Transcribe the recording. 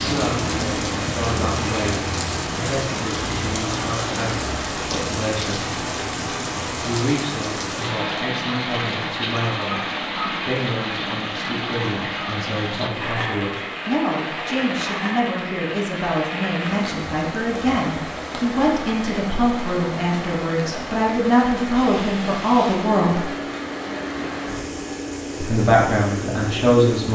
We reached there. It was excellent weather to learn about it. Getting lost on a steep gradient inside a tall cottonwood. Now, James should never hear Isabel's name mentioned by her again. He went into the pump room afterwards, but I would not have followed him for all the world. In the background, the anchovies